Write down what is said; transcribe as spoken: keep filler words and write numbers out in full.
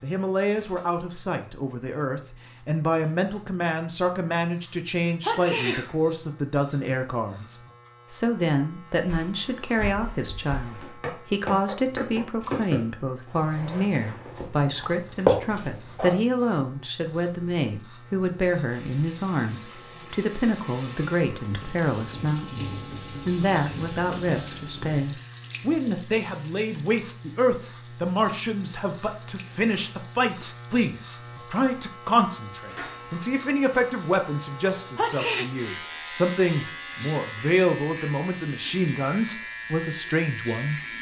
The Himalayas were out of sight over the earth, and by a mental command Sarka managed to change slightly the course of the dozen air cars. So then, that none should carry off his child, he caused it to be proclaimed both far and near, by script and trumpet, that he alone should wed the maid who would bear her in his arms to the pinnacle of the great and perilous mountain, and that without rest or stay. When they have laid waste the earth, the Martians have but to finish the fight. Please, try to concentrate and see if any effective weapon suggests itself to you. Something more available at the moment than machine guns was a strange one.